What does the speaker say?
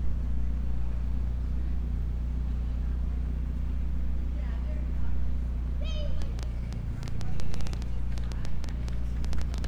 (no speech)